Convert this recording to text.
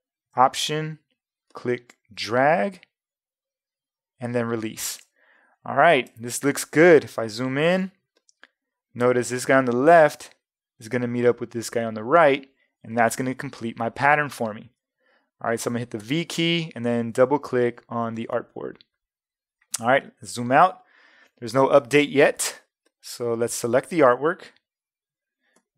Option, click drag, and then release. All right, this looks good. If I zoom in, notice this guy on the left is going to meet up with this guy on the right, and that's going to complete my pattern for me. All right, so I'm going to hit the V key and then double click on the artboard. All right, let's zoom out. There's no update yet, so let's select the artwork.